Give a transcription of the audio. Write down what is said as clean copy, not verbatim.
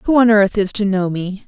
Who on earth is to know me?